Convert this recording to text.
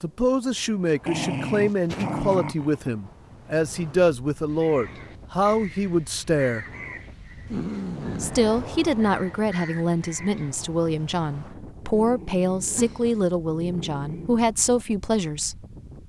Suppose a shoemaker should claim an equality with him, as he does with a lord. How he would stare. Still, he did not regret having lent his mittens to William John. Poor, pale, sickly little William John, who had so few pleasures.